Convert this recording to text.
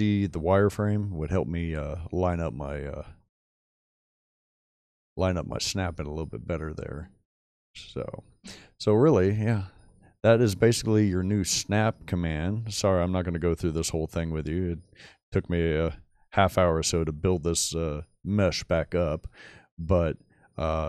the wireframe would help me line up my snapping a little bit better there. So really, yeah, that is basically your new snap command. Sorry, I'm not going to go through this whole thing with you. It took me a half hour or so to build this mesh back up, but